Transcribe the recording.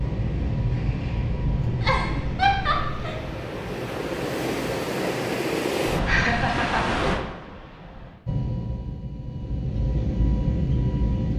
(no speech)